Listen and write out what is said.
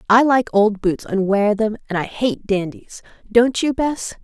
I like old boots and wear them, and I hate dandies. Don't you, Bess?